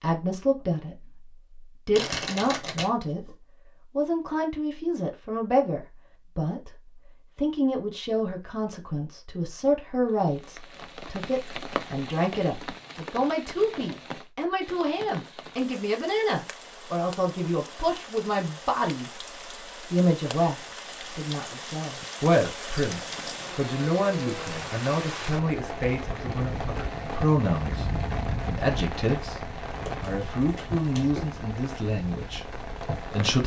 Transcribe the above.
Agnes looked at it, did not want it, was inclined to refuse it from a beggar, but, thinking it would show her consequence to assert her rights, took it and drank it up. "Let go my 2 feet and my 2 hands, and give me a banana, or else I'll give you a push with my body." The image of wax did not reply. "Well, Prince, for Genoa and Lucca are now the family estates of the grandmother. Pronouns and adjectives are a fruitful nuisance in this language, and should